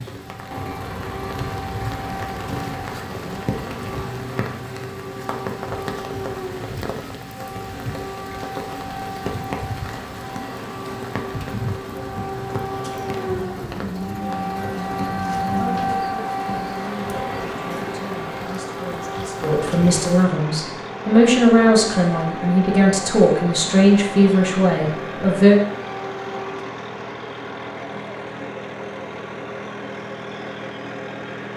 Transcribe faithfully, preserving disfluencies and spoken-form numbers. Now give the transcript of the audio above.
From Mister Adams, emotion aroused Clement, and he began to talk in a strange, feverish way of ver-